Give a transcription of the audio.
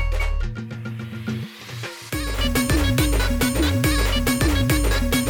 (no speech)